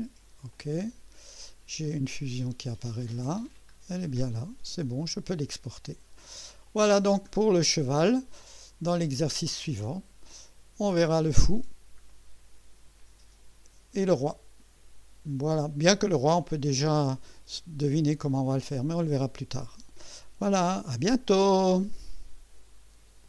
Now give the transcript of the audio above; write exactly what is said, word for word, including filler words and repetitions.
Ok, j'ai une fusion qui apparaît là, elle est bien là, c'est bon, je peux l'exporter. Voilà donc pour le cheval. Dans l'exercice suivant, on verra le fou et le roi. Voilà, bien que le roi, on peut déjà deviner comment on va le faire, mais on le verra plus tard. Voilà, à bientôt!